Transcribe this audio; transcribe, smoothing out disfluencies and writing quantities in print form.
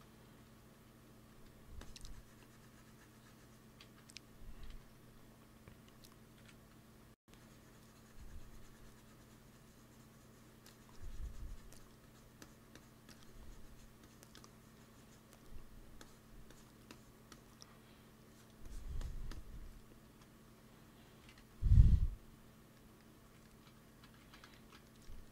(no speech)